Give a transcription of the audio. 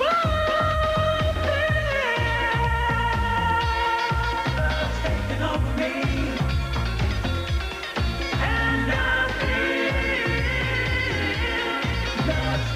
(no speech)